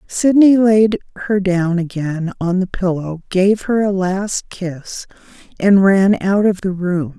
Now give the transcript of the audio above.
Sydney laid her down again on the pillow, gave her a last kiss, and ran out of the room.